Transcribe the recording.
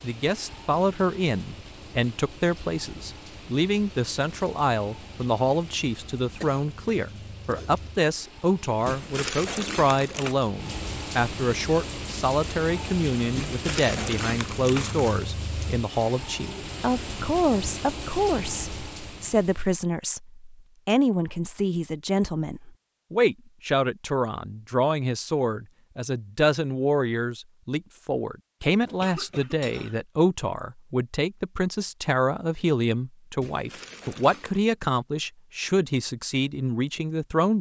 The guests followed her in, and took their places, leaving the central aisle from the Hall of Chiefs to the throne clear, for up this O Tar would approach his bride alone, after a short solitary communion with the dead behind closed doors in the Hall of Chiefs. Of course," said the prisoners. "Anyone can see he's a gentleman." "Wait!" shouted Turan, drawing his sword, as a dozen warriors leaped forward. Came at last the day that O Tar would take the Princess Tara of Helium to wife. But what could he accomplish should he succeed in reaching the throne?